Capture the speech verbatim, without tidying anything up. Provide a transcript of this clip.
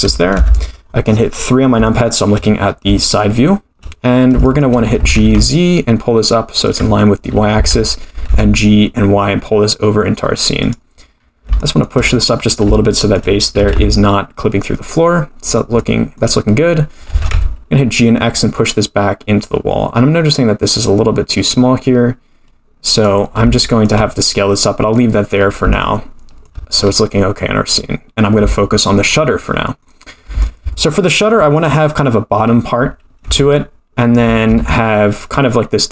is there. I can hit three on my numpad, so I'm looking at the side view. And we're going to want to hit G Z and pull this up so it's in line with the y-axis, and G and Y and pull this over into our scene. I just want to push this up just a little bit so that base there is not clipping through the floor. So looking, that's looking good. I'm going to hit G and X and push this back into the wall. And I'm noticing that this is a little bit too small here. So I'm just going to have to scale this up, but I'll leave that there for now. So it's looking okay in our scene. And I'm going to focus on the shutter for now. So for the shutter, I want to have kind of a bottom part to it, and then have kind of like this